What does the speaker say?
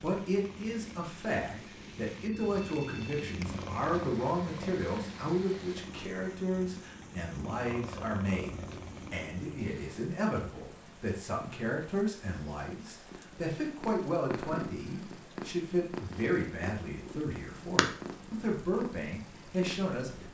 But it is a fact that intellectual convictions are the raw materials out of which characters and lives are made. And it is inevitable that some characters and lives that fit quite well at 20 should fit very badly at 30 or 40. Luther Burbank has shown us